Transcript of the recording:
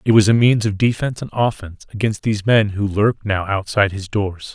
It was a means of defense and offense against these men who lurked now outside his doors.